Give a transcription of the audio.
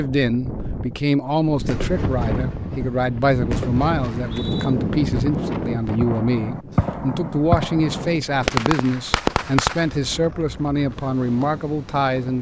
became almost a trick rider. He could ride bicycles for miles that would have come to pieces instantly under you or me, and took to washing his face after business, and spent his surplus money upon remarkable ties and